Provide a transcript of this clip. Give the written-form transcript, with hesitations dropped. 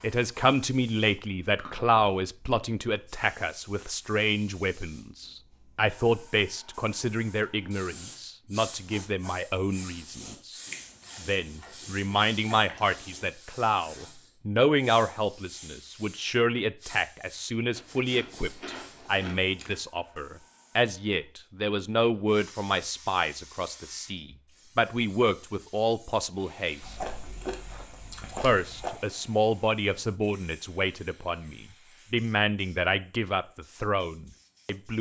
It has come to me lately that Clow is plotting to attack us with strange weapons. I thought best, considering their ignorance, not to give them my own reasons. Then, reminding my hearties that Clow, knowing our helplessness, would surely attack as soon as fully equipped, I made this offer. As yet, there was no word from my spies across the sea, but we worked with all possible haste. First, a small body of subordinates waited upon me, demanding that I give up the throne.